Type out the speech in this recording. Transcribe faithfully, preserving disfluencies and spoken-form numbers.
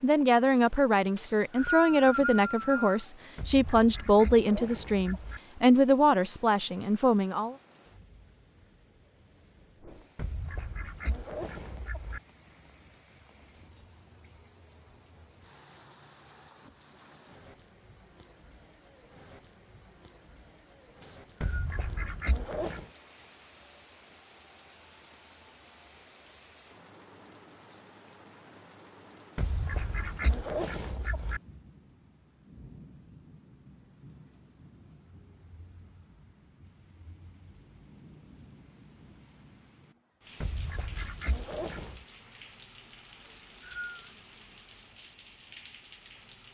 Then gathering up her riding skirt and throwing it over the neck of her horse, she plunged boldly into the stream, and with the water splashing and foaming all